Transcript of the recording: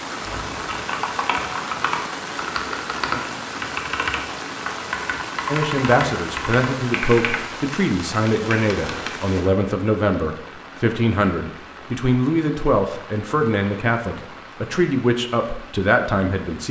Spanish ambassadors presented to the Pope the treaty signed at Granada on the 11th of November, 1500, between Louis XII and Ferdinand the Catholic, a treaty which up to that time had been